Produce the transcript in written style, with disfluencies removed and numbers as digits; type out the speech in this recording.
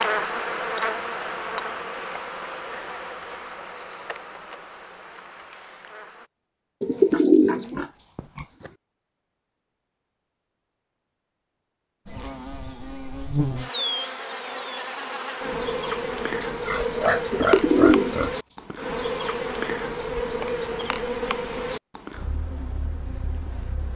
(no speech)